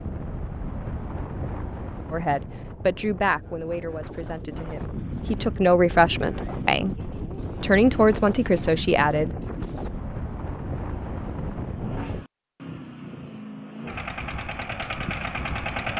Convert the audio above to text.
forehead, but drew back when the waiter was presented to him. He took no refreshment. Turning towards Monte Cristo, she added,